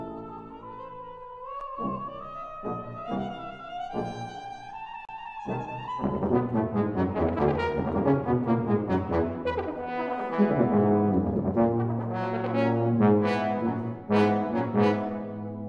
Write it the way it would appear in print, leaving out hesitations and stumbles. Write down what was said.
(no speech)